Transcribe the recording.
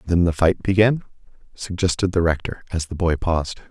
Then the fight began, suggested the rector as the boy paused.